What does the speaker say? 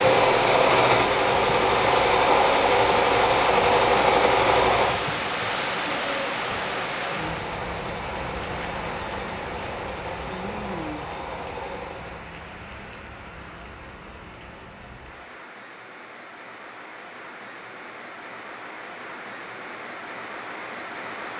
(no speech)